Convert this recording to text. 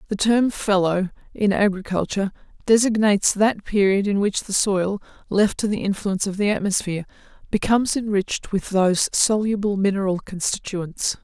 The term fallow in agriculture designates that period in which the soil, left to the influence of the atmosphere, becomes enriched with those soluble mineral constituents.